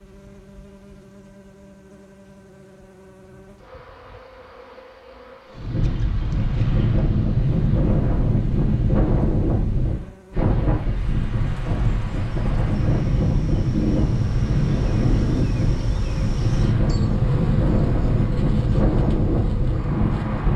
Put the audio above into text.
(no speech)